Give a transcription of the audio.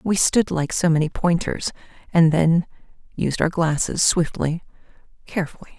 We stood like so many pointers, and then used our glasses swiftly, carefully.